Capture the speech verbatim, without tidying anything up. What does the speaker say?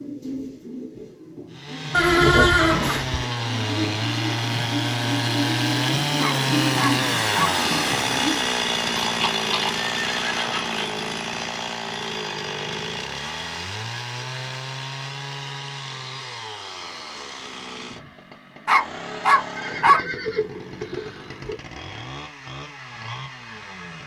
(no speech)